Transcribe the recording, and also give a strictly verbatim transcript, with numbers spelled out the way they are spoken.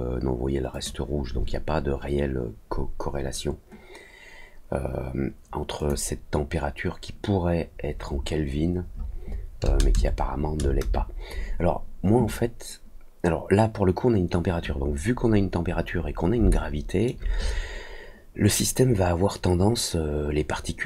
Euh, non, vous voyez, elle reste rouge, donc il n'y a pas de réelle co corrélation euh, entre cette température qui pourrait être en Kelvin, euh, mais qui apparemment ne l'est pas. Alors, moi, en fait, alors là, pour le coup, on a une température. Donc, vu qu'on a une température et qu'on a une gravité, le système va avoir tendance, euh, les particules,